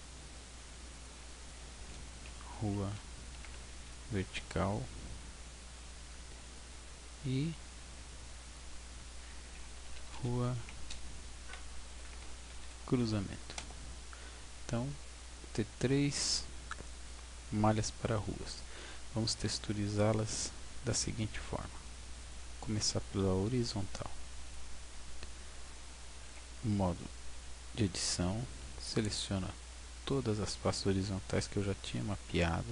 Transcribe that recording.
rua vertical e rua cruzamento. Então, ter 3 malhas para ruas. Vamos texturizá-las da seguinte forma. Começar pela horizontal. Modo de edição, seleciono todas as pastas horizontais que eu já tinha mapeado.